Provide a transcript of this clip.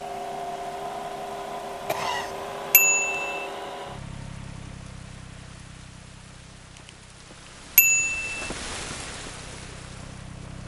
(no speech)